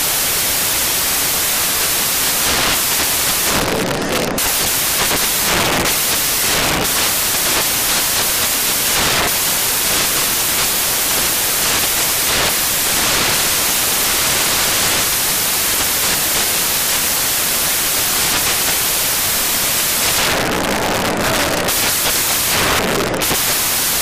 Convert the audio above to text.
(no speech)